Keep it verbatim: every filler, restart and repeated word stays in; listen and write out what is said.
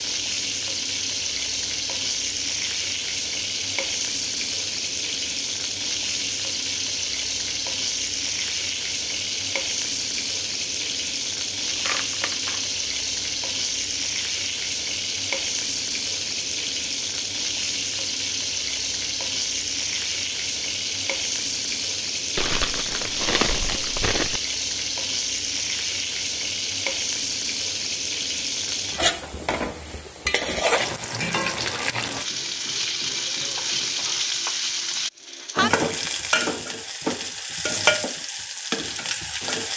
Hot